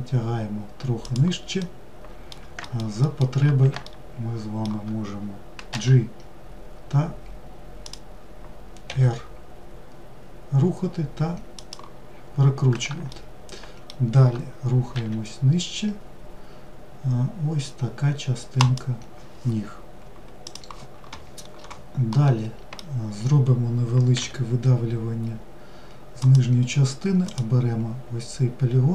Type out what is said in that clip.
Тягаємо трохи нижче. За потреби ми з вами можемо G та R рухати та перекручувати. Далі рухаємось нижче. Ось така частинка ніг. Далі зробимо невеличке видавлювання з нижньої частини, а беремо ось цей полігон.